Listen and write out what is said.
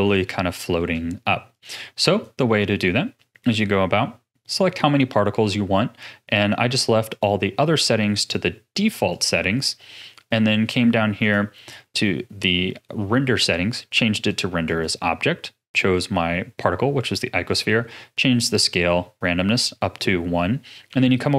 kind of floating up. So the way to do that is you go about, select how many particles you want, and I just left all the other settings to the default settings, and then came down here to the render settings, changed it to render as object, chose my particle, which is the icosphere, changed the scale randomness up to 1, and then you come over